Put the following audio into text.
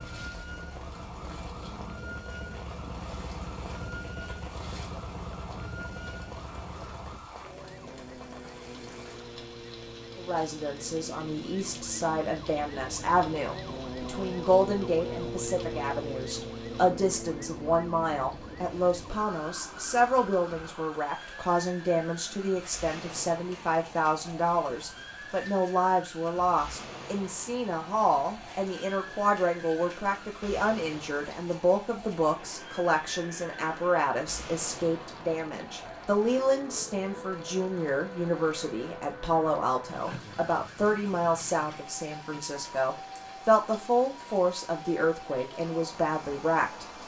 Residences on the east side of Van Ness Avenue, between Golden Gate and Pacific Avenues, a distance of 1 mile. At Los Panos, several buildings were wrecked, causing damage to the extent of $75,000, but no lives were lost. Encina Hall and the Inner Quadrangle were practically uninjured, and the bulk of the books, collections, and apparatus escaped damage. The Leland Stanford Junior University at Palo Alto, about 30 miles south of San Francisco, felt the full force of the earthquake and was badly wrecked.